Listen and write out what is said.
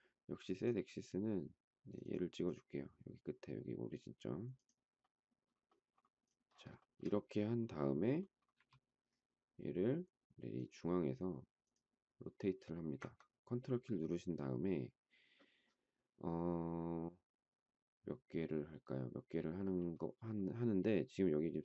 역시 셋 엑시스는 얘를 찍어줄게요. 여기 끝에 여기 오리진점. 자, 이렇게 한 다음에 얘를 이 중앙에서 로테이트를 합니다. 컨트롤 키를 누르신 다음에 몇 개를 할까요? 몇 개를 하는데 지금 여기